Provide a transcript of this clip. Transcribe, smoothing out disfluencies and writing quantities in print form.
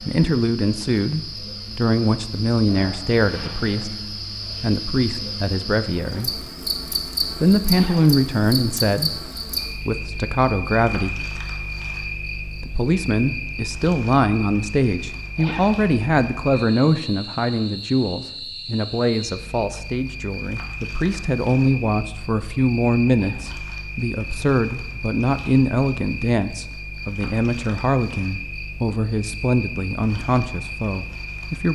An interlude ensued, during which the millionaire stared at the priest, and the priest at his breviary. Then the pantaloon returned and said, with staccato gravity, "The policeman is still lying on the stage. You already had the clever notion of hiding the jewels in a blaze of false stage jewelry." The priest had only watched for a few more minutes the absurd but not inelegant dance of the amateur harlequin over his splendidly unconscious foe.